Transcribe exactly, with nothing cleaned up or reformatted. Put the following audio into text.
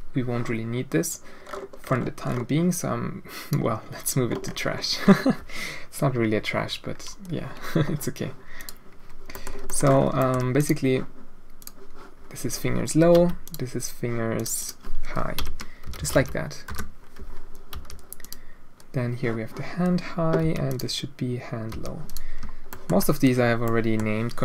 we won't really need this for the time being, so um, well, let's move it to trash. It's not really a trash, but yeah, it's okay. So um, basically, this is fingers low, this is fingers high, just like that. Then here we have the hand high, and this should be hand low. Most of these I have already named